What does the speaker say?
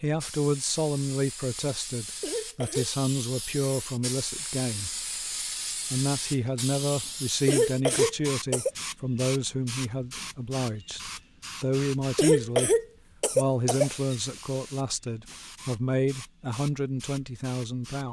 He afterwards solemnly protested that his hands were pure from illicit gain, and that he had never received any gratuity from those whom he had obliged, though he might easily, while his influence at court lasted, have made £120,000.